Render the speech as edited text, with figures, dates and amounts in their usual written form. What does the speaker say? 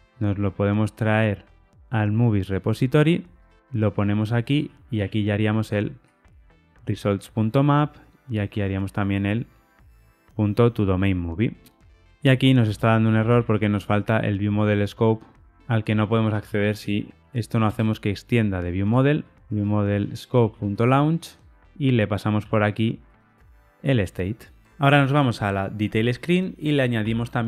nos lo podemos traer al Movies Repository, lo ponemos aquí y aquí ya haríamos el results.map y aquí haríamos también el .toDomainMovie. Y aquí nos está dando un error porque nos falta el ViewModel.Scope al que no podemos acceder si esto no hacemos que extienda de ViewModel, ViewModel.Scope.Launch y le pasamos por aquí el state. Ahora nos vamos a la Detail Screen y le añadimos también